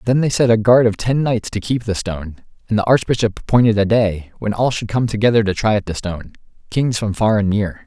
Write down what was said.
Then they set a guard of 10 knights to keep the stone, and the archbishop appointed a day when all should come together to try at the stone, kings from far and near.